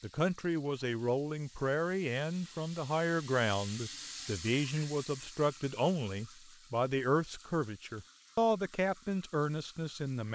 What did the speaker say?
The country was a rolling prairie, and from the higher ground the vision was obstructed only by the earth's curvature. I saw the captain's earnestness in the